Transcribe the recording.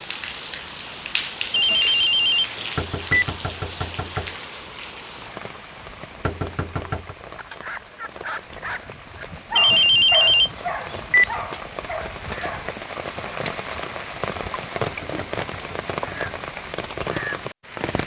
(no speech)